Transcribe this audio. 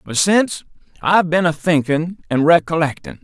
But since, I've been a-thinking and recollecting.